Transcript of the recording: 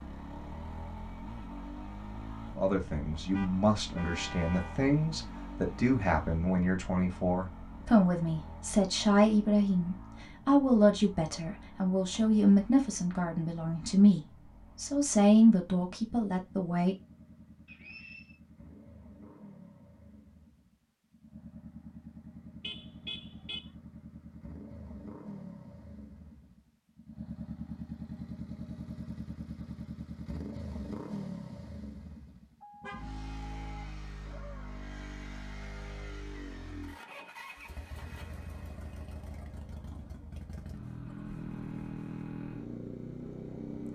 other things. You must understand the things that do happen when you're 24. Come with me, said Scheih Ibrahim. I will lodge you better and will show you a magnificent garden belonging to me. So saying, the doorkeeper led the way.